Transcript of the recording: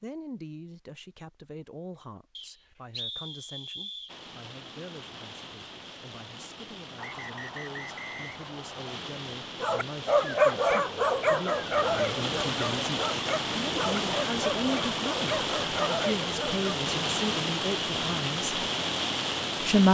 Then indeed does she captivate all hearts, by her condescension, by her girlish vivacity, and by her skipping about as in the days when the hideous old general, and life too full of people, could not have been has it only begun? I feel his pages exceedingly grateful eyes.